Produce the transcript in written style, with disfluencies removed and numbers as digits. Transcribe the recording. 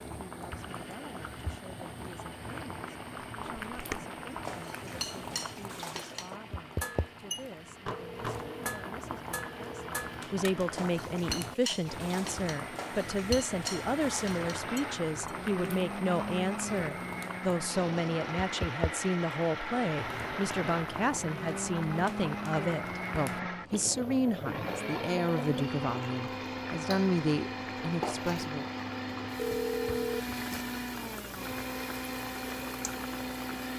He loves me well enough to show that he is in earnest. I shall not disappoint him for the sake of pleasing his father. To this, neither Mr. nor Mrs. Boncassen was able to make any efficient answer. But to this and to other similar speeches he would make no answer. Though so many at Matching had seen the whole play, Mr. Boncassen had seen nothing of it. Oh, His Serene Highness, the heir of the Duke of Omnium, has done me the inexpressible.